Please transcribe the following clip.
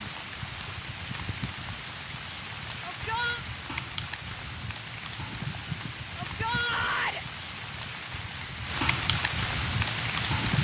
Oh God!